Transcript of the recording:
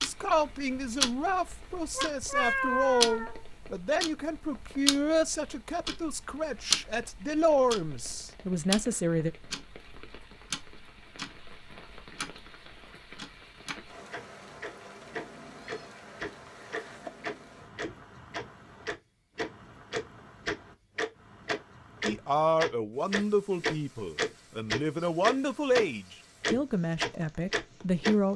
Sculpting is a rough process after all, but then you can procure such a capital scratch at Delorme's. It was necessary that... We are a wonderful people and live in a wonderful age. Gilgamesh epic, the hero